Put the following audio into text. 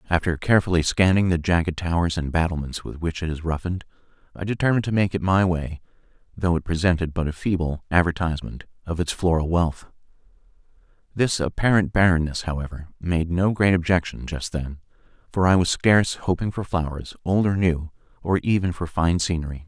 After carefully scanning the jagged towers and battlements with which it is roughened, I determined to make it my way, though it presented but a feeble advertisement of its floral wealth. This apparent barrenness, however, made no great objection just then, for I was scarce hoping for flowers, old or new, or even for fine scenery.